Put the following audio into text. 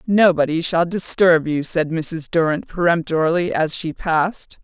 "Nobody shall disturb you," said Mrs. Durrant peremptorily as she passed.